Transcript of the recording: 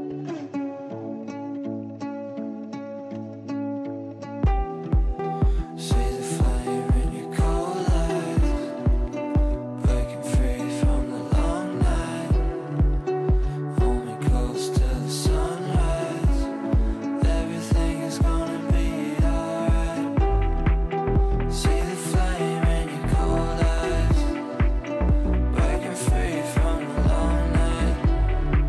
(no speech)